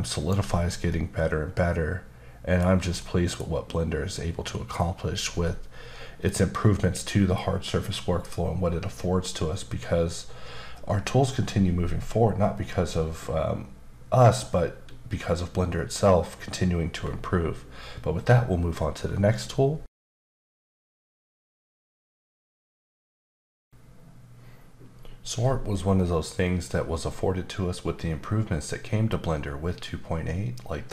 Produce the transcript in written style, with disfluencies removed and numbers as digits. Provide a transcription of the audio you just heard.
Solidify is getting better and better, and I'm just pleased with what Blender is able to accomplish with its improvements to the hard surface workflow and what it affords to us, because our tools continue moving forward, not because of us, but because of Blender itself continuing to improve. But with that, we'll move on to the next tool. Sort was one of those things that was afforded to us with the improvements that came to Blender with 2.8, like